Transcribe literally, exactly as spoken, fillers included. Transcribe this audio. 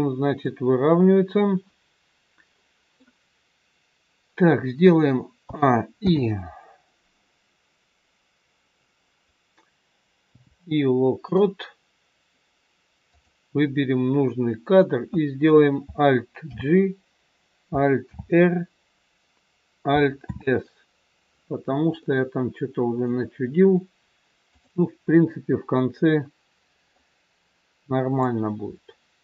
Значит, выравнивается. Так, сделаем А и и локрут. Выберем нужный кадр и сделаем Alt-G, Alt-R, Alt-S. Потому что я там что-то уже начудил. Ну, в принципе, в конце нормально будет.